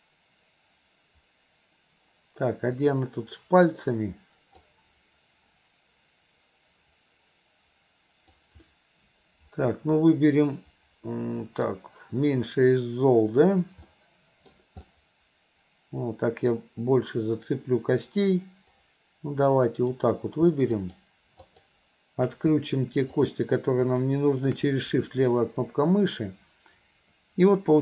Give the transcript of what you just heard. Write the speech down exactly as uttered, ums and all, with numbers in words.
Так, а где мы тут с пальцами? Так, ну выберем так, меньше из зол, да? Вот так я больше зацеплю костей. Ну давайте вот так вот выберем. Отключим те кости, которые нам не нужны, через Shift, левая кнопка мыши. И вот получается.